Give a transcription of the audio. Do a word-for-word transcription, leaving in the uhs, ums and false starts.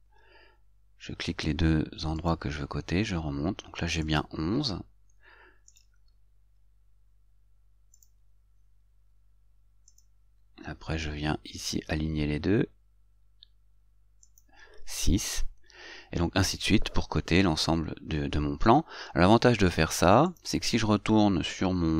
Je clique les deux endroits que je veux coter, je remonte. Donc là j'ai bien onze. Après je viens ici aligner les deux. six. Et donc ainsi de suite pour coter l'ensemble de, de mon plan. L'avantage de faire ça, c'est que si je retourne sur mon